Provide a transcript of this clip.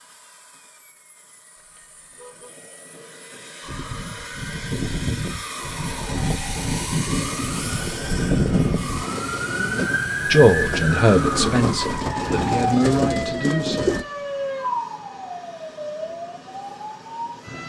George and Herbert Spencer that he had no right to do so.